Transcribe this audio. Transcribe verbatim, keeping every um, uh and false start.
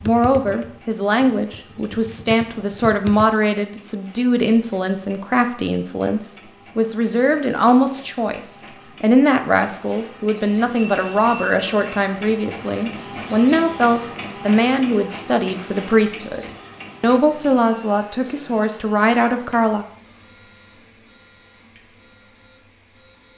Moreover, his language, which was stamped with a sort of moderated, subdued insolence and crafty insolence, was reserved and almost choice, and in that rascal, who had been nothing but a robber a short time previously, one now felt the man who had studied for the priesthood. Noble Sir Launcelot took his horse to ride out of Carlisle.